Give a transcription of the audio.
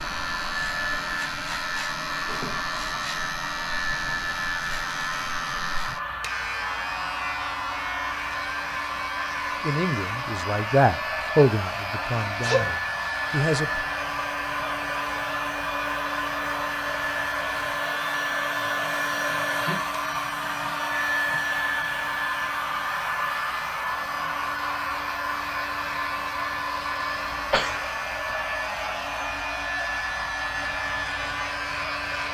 In England, is like that, holding it with the palm down. He has a...